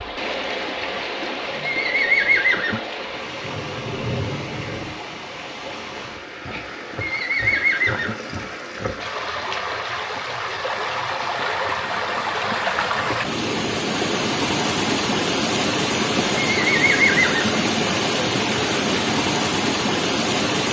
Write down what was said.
(no speech)